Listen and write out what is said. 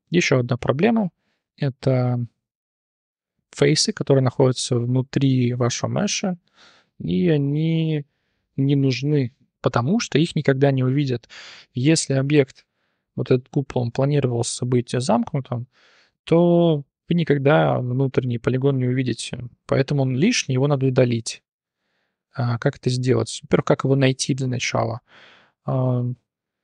Еще одна проблема — это фейсы, которые находятся внутри вашего меша, и они не нужны, потому что их никогда не увидят. Если объект, вот этот купол, он планировался быть замкнутым, то вы никогда внутренний полигон не увидите. Поэтому он лишний, его надо удалить. Как это сделать? Во-первых, как его найти для начала?